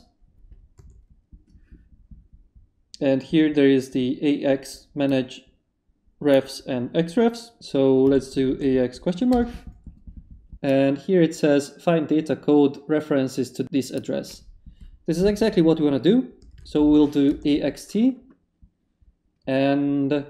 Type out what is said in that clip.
And here there is the AX manage refs and xrefs. So let's do AX question mark. And here it says find data code references to this address. This is exactly what we want to do. So we'll do AXT and